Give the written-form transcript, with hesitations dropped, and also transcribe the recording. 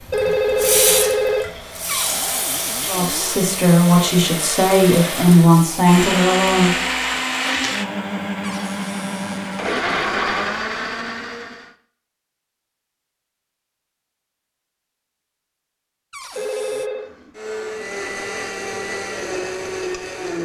Ask sister what she should say if anyone's saying to her.